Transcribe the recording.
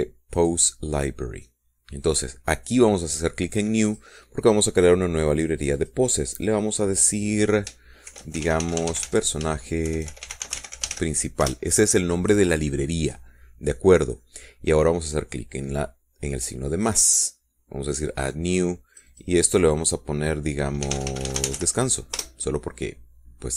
Post Library. Entonces, aquí vamos a hacer clic en New porque vamos a crear una nueva librería de poses. Le vamos a decir, digamos, personaje principal. Ese es el nombre de la librería. De acuerdo. Y ahora vamos a hacer clic en el signo de más. Vamos a decir Add New. Y esto le vamos a poner, digamos, descanso. Solo porque, pues,